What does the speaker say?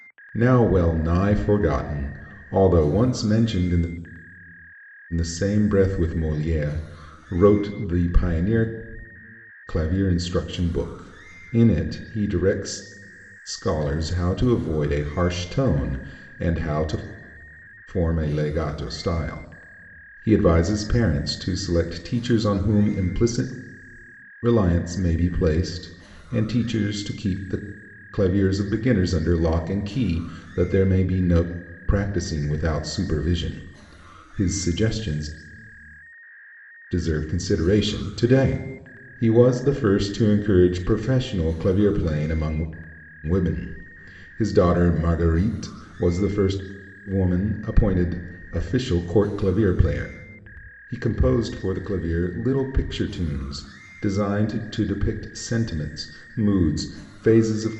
now well nigh forgotten, although once mentioned in the same breath with Molière, wrote the pioneer clavier instruction book. In it, he directs scholars how to avoid a harsh tone and how to form a legato style. He advises parents to select teachers on whom implicit reliance may be placed, and teachers to keep the claviers of beginners under lock and key, that there may be no practicing without supervision. His suggestions deserve consideration today. He was the first to encourage professional clavier playing among women. His daughter Marguerite was the first woman appointed official court clavier player. He composed for the clavier little picture tunes designed to depict sentiments, moods, phases of